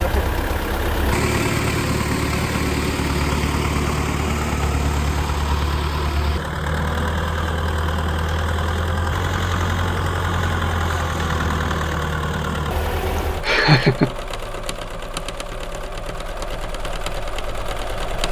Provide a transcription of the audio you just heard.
(no speech)